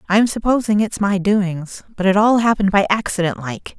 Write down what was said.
I'm supposing it's my doings, but it all happened by accident like.